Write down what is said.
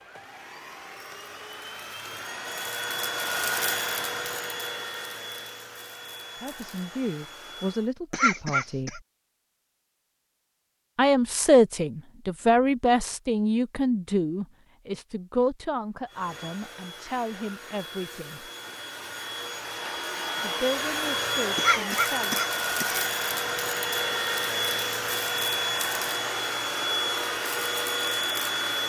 Purpose in view was a little tea party. I am certain the very best thing you can do is to go to Uncle Adam and tell him everything. The building was built from cellar.